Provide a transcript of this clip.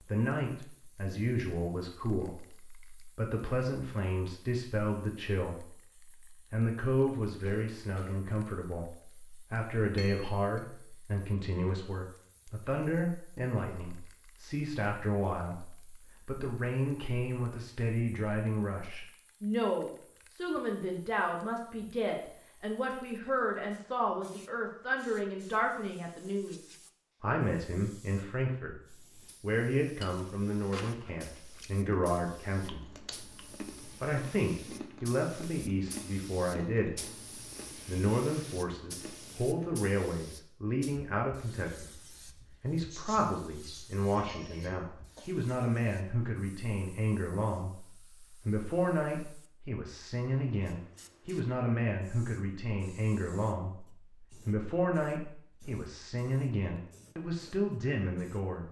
The night, as usual, was cool, but the pleasant flames dispelled the chill, and the cove was very snug and comfortable after a day of hard and continuous work. The thunder and lightning ceased after a while, but the rain came with a steady driving rush. No, Suleiman bin Daud must be dead, and what we heard and saw was the earth thundering and darkening at the news. I met him in Frankfurt, where he had come from the northern camp in Gerard County. But I think he left for the east before I did. The northern forces hold the railways leading out of Kentucky, and he's probably in Washington now. He was not a man who could retain anger long, and before night he was singing again. He was not a man who could retain anger long, and before night he was singing again. It was still dim in the gorge,